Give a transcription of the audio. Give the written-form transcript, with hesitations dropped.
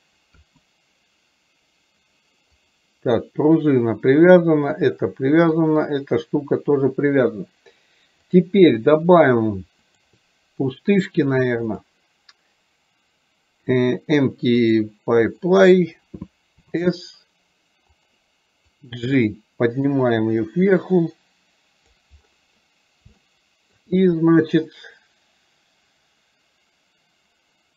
Так, пружина привязана, эта штука тоже привязана. Теперь добавим пустышки, наверное. Empty Pipeline SG. Поднимаем ее кверху. И, значит,